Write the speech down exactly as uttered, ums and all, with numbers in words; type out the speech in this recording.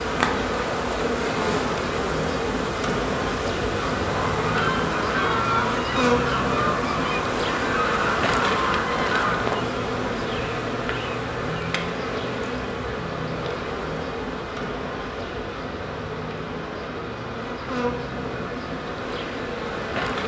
(no speech)